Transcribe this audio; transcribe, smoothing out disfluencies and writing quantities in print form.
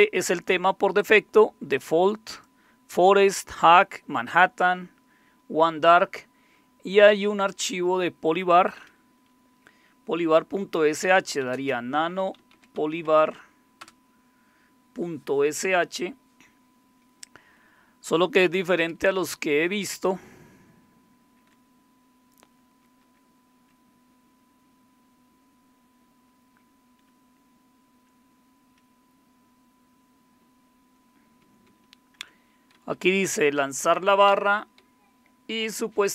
es el tema por defecto, Default, Forest, Hack, Manhattan, OneDark, y hay un archivo de Polybar, polybar.sh, daría nano polybar.sh, solo que es diferente a los que he visto. Aquí dice lanzar la barra y supuestamente